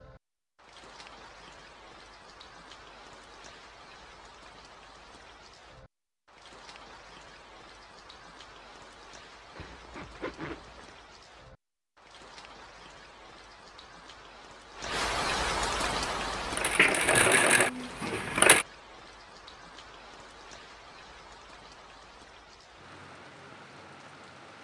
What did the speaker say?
(no speech)